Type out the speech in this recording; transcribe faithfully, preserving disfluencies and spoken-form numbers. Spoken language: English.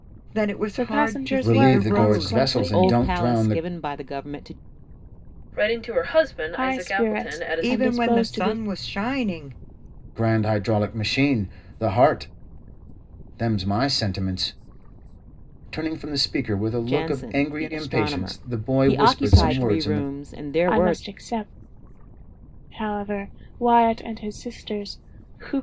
then it was the hard passengers to relieve the gorged vessels and don't drown the... given by the government to... Writing to her husband, High Isaac spirits. Appleton, at even when the sun be... was shining. Grand hydraulic machine, the heart. Them's my sentiments. Turning from the speaker with a Jansen, look of angry the impatience, the boy he whispered some words. Three rooms, the... and there I were... must accept. However, Wyatt and his sisters, who